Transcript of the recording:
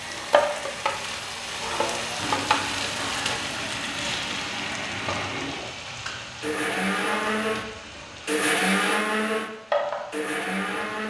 (no speech)